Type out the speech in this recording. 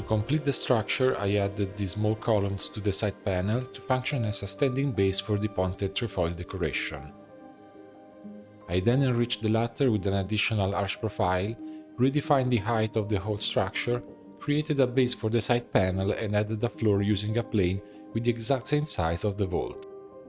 To complete the structure, I added these small columns to the side panel to function as a standing base for the pointed trefoil decoration. I then enriched the latter with an additional arch profile, redefined the height of the whole structure, created a base for the side panel and added a floor using a plane with the exact same size of the vault.